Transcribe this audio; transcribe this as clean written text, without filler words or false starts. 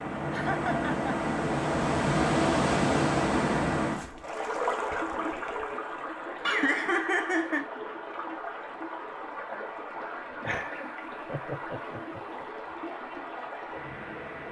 (no speech)